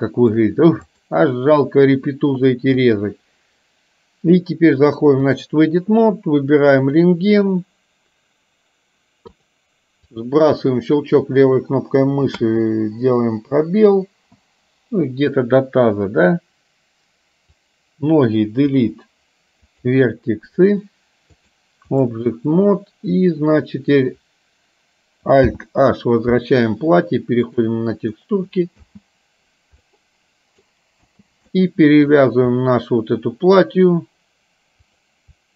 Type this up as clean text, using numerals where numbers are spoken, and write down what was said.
как выглядит. Ух, аж жалко репету за эти резать. И теперь заходим, значит, в Edit Mode, выбираем рентген. Сбрасываем щелчок левой кнопкой мыши, делаем пробел. Ну, где-то до таза, да? Ноги, Delete, вертексы, Object Mode. И, значит, теперь Alt-H, возвращаем платье, переходим на текстурки. И перевязываем нашу вот эту платью.